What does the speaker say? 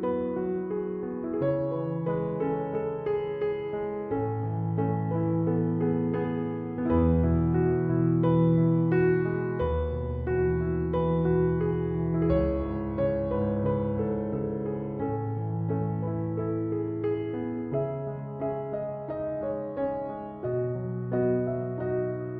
(no speech)